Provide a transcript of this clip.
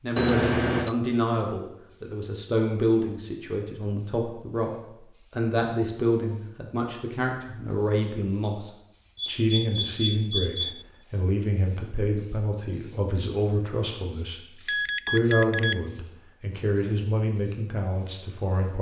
Nevertheless, it's undeniable that there was a stone building situated on the top of the rock, and that this building had much of the character of an Arabian mosque. Cheating and deceiving Brig, and leaving him to pay the penalty of his over-trustfulness, cleared out of England and carried his money-making talents to foreign parts.